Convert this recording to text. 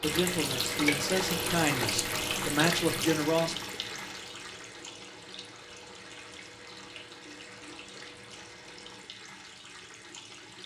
The gentleness, the incessant kindness, the matchless generosity.